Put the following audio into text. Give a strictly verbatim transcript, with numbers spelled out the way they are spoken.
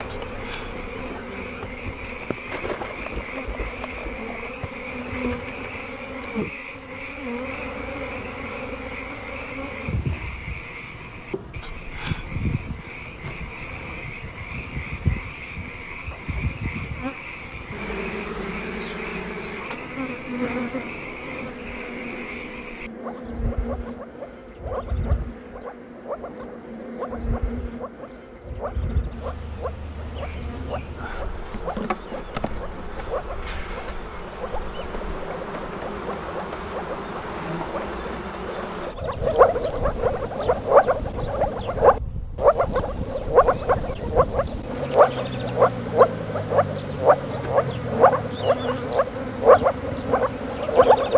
(no speech)